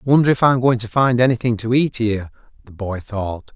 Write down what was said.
"Wonder if I'm going to find anything to eat here," the boy thought.